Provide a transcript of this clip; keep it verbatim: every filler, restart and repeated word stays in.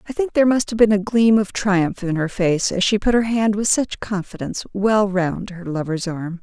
I think there must have been a gleam of triumph in her face as she put her hand with such confidence well round her lover's arm.